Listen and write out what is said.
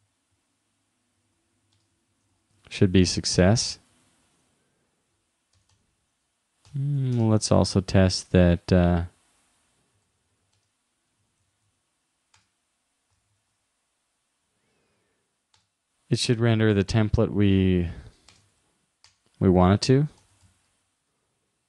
Should be success. Let's also test that it should render the template we want it to.